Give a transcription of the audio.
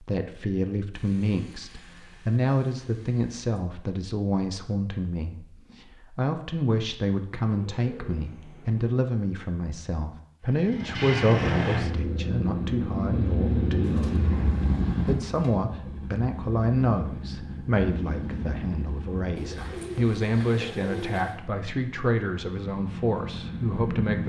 that fear left me next, and now it is the thing itself that is always haunting me. I often wish they would come and take me, and deliver me from myself. Panurge was of modest stature, not too high nor too low, but somewhat of an aquiline nose, made like the handle of a razor. He was ambushed and attacked by 3 traitors of his own force, who hoped to make